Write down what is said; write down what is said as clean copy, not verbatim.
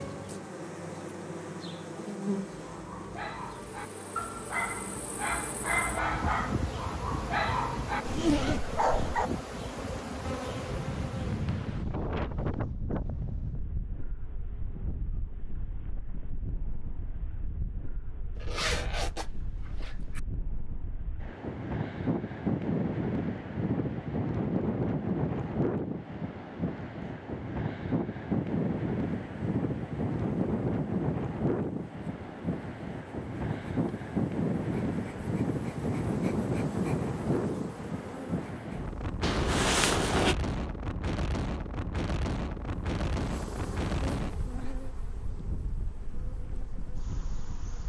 (no speech)